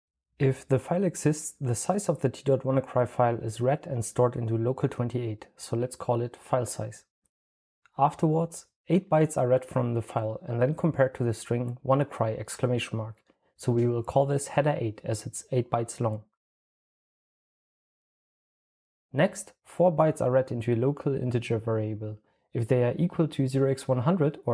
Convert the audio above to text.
If the file exists, the size of the t.wannacry file is read and stored into local 28, so let's call it file size. Afterwards, 8 bytes are read from the file and then compared to the string WannaCry!, so we will call this header 8 as it's 8 bytes long. Next, 4 bytes are read into a local integer variable. If they are equal to 0x100 or